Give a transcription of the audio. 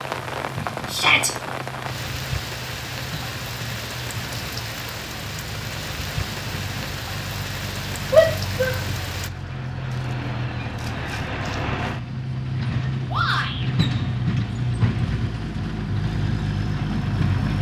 Shit!